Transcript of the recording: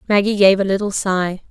Maggie gave a little sigh.